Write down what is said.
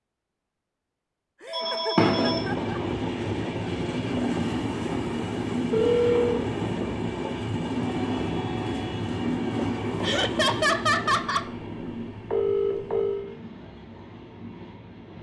(no speech)